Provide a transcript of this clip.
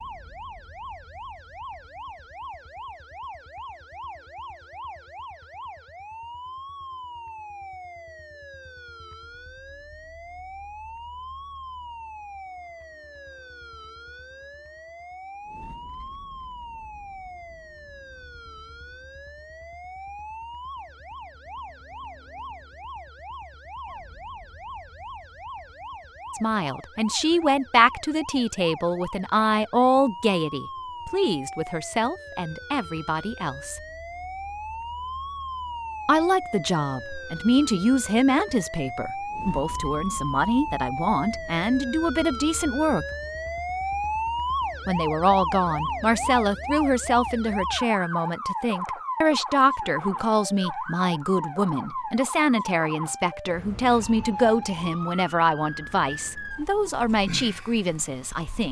Smiled, and she went back to the tea table with an eye all gaiety, pleased with herself and everybody else. I like the job and mean to use him and his paper, both to earn some money that I want and do a bit of decent work. When they were all gone, Marcella threw herself into her chair a moment to think. Parish doctor who calls me my good woman, and a sanitary inspector who tells me to go to him whenever I want advice. Those are my chief grievances, I think.